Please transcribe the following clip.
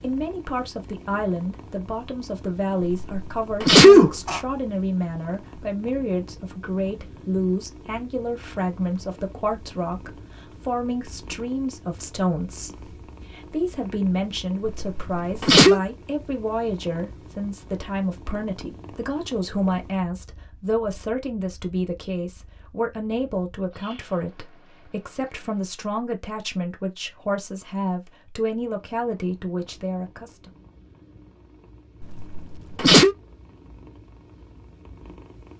In many parts of the island, the bottoms of the valleys are covered in an extraordinary manner by myriads of great, loose, angular fragments of the quartz rock, forming streams of stones. These have been mentioned with surprise by every voyager since the time of Pernety. The Gauchos whom I asked, though asserting this to be the case, were unable to account for it, except from the strong attachment which horses have to any locality to which they are accustomed.